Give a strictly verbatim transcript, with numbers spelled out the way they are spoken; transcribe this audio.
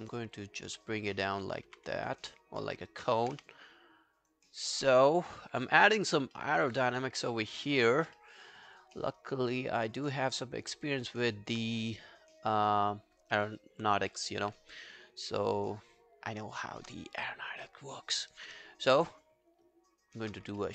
I'm going to just bring it down like that, or like a cone. So I'm adding some aerodynamics over here. Luckily, I do have some experience with the uh, aeronautics, you know, so I know how the aeronautic works. So I'm going to do a